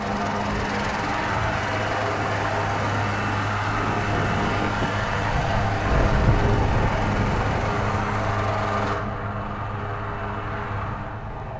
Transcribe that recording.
(no speech)